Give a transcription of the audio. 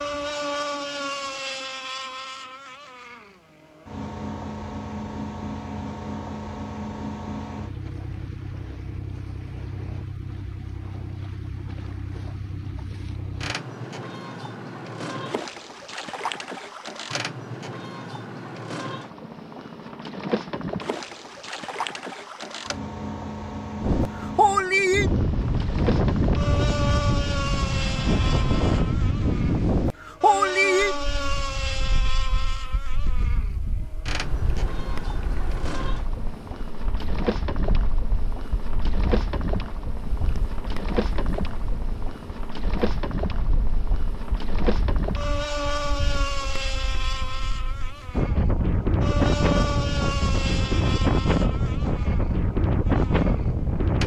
(no speech)